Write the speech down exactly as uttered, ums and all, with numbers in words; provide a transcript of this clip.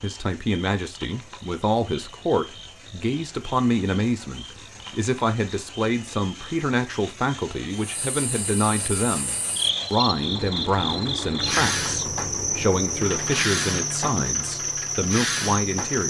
His Typean Majesty, with all his court, gazed upon me in amazement, as if I had displayed some preternatural faculty which heaven had denied to them. Rind and browns and cracks, showing through the fissures in its sides, the milk-white interior.